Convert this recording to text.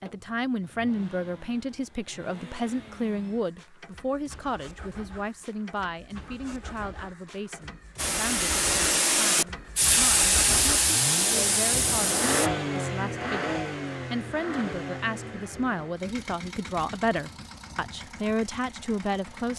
at the time when Frendenberger painted his picture of the peasant clearing wood before his cottage with his wife sitting by and feeding her child out of a basin, found it at the time, very hard to this last figure, and Frendenberger asked with a smile whether he thought he could draw a better. They are attached to a bed of close